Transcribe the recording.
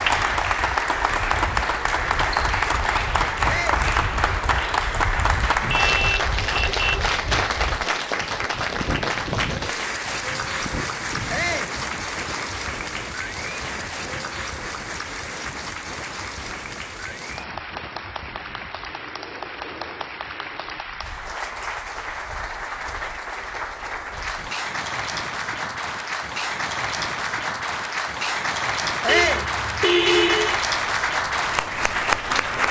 Hey!